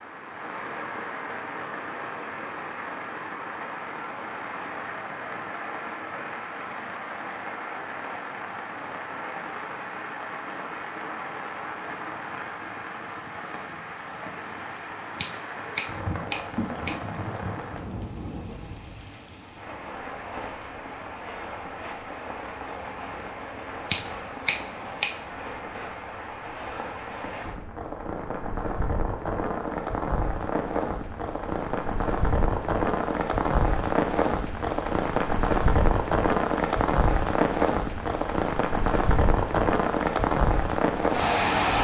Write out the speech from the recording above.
(no speech)